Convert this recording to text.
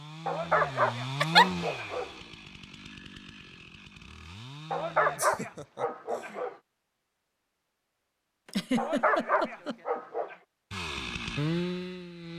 (no speech)